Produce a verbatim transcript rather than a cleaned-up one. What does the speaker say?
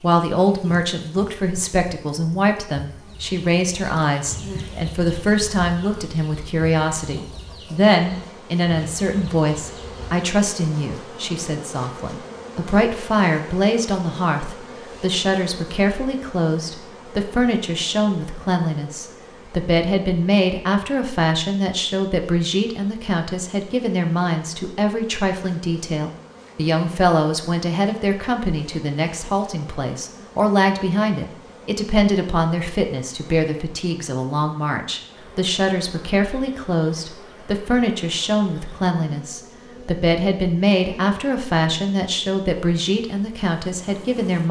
While the old merchant looked for his spectacles and wiped them, she raised her eyes, and for the first time looked at him with curiosity. Then, in an uncertain voice, "I trust in you," she said softly. A bright fire blazed on the hearth. The shutters were carefully closed. The furniture shone with cleanliness. The bed had been made after a fashion that showed that Brigitte and the Countess had given their minds to every trifling detail. The young fellows went ahead of their company to the next halting place, or lagged behind it. It depended upon their fitness to bear the fatigues of a long march. The shutters were carefully closed. The furniture shone with cleanliness. The bed had been made after a fashion that showed that Brigitte and the Countess had given their